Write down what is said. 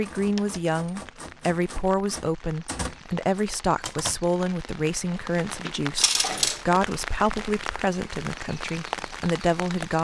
Every green was young, every pore was open, and every stalk was swollen with the racing currents of juice. God was palpably present in the country, and the devil had gone